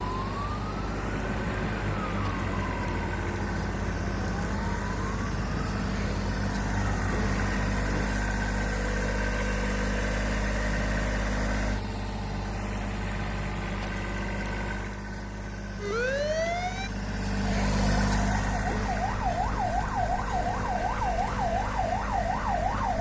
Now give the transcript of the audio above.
(no speech)